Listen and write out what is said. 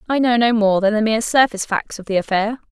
I know no more than the mere surface facts of the affair.